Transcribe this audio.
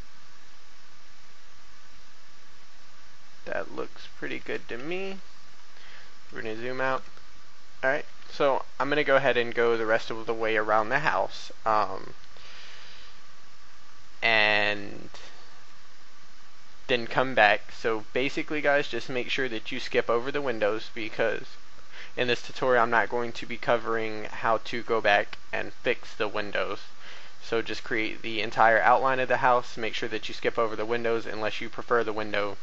That looks pretty good to me. We're going to zoom out. Alright, so I'm going to go ahead and go the rest of the way around the house. And then come back. So basically, guys, just make sure that you skip over the windows, because in this tutorial I'm not going to be covering how to go back and fix the windows. So just create the entire outline of the house. Make sure that you skip over the windows unless you prefer the window